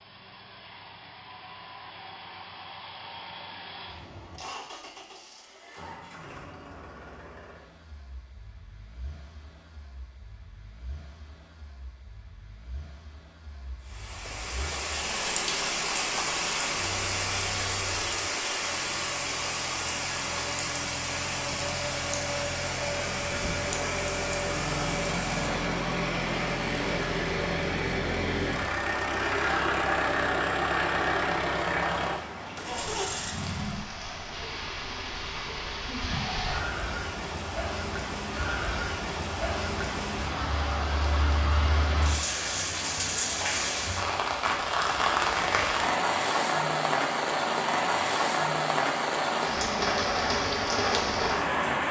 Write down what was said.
(no speech)